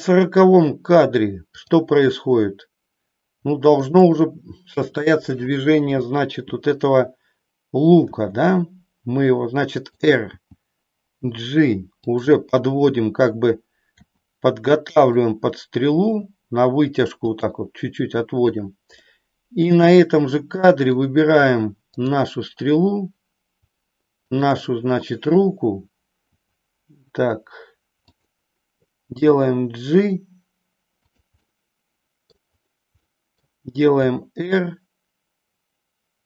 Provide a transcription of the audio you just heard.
В 40-м кадре что происходит? Ну, должно уже состояться движение, значит, вот этого лука, да? Мы его, значит, R, G уже подводим, как бы подготавливаем под стрелу, на вытяжку вот так вот чуть-чуть отводим. И на этом же кадре выбираем нашу стрелу, нашу, значит, руку. Так, делаем G, делаем R,